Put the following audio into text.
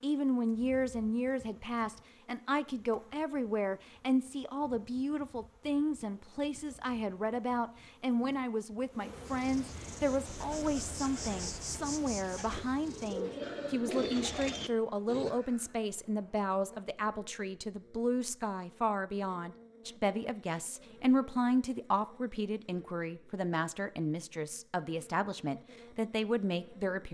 Even when years and years had passed and I could go everywhere and see all the beautiful things and places I had read about, and when I was with my friends, there was always something, somewhere behind things. He was looking straight through a little open space in the boughs of the apple tree to the blue sky far beyond, bevy of guests, and replying to the oft-repeated inquiry for the master and mistress of the establishment that they would make their appearance